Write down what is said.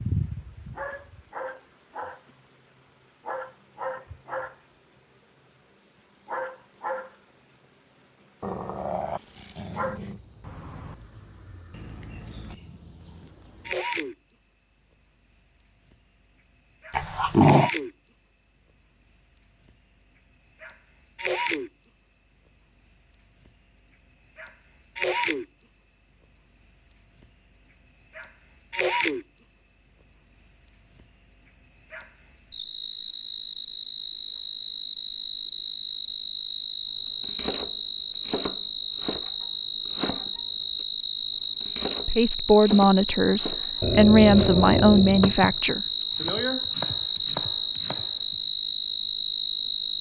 Pasteboard monitors, and rams of my own manufacture. Familiar?